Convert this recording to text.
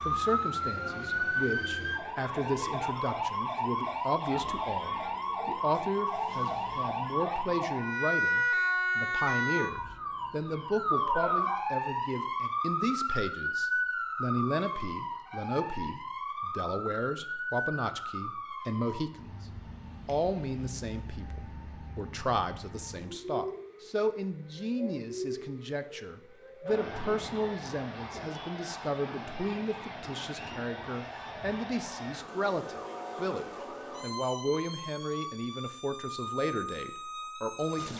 from circumstances which, after this introduction, will be obvious to all, the author has had more pleasure in writing The Pioneers than the book will probably ever give. In these pages, Lenni Lenape, Delawares, Wabanachki, and Mohicans all mean the same people, or tribes of the same stock. So ingenious is conjecture that a personal resemblance has been discovered between the fictitious character and the deceased relative, village. And while William Henry and even A Fortress of later date are only to